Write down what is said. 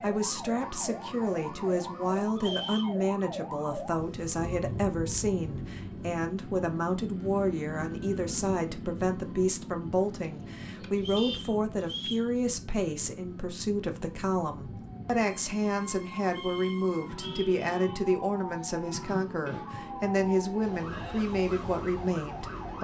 I was strapped securely to as wild and unmanageable a thoat as I had ever seen, and, with a mounted warrior on either side to prevent the beast from bolting, we rode forth at a furious pace in pursuit of the column. Benak's hands and head were removed to be added to the ornaments of his conqueror, and then his women cremated what remained,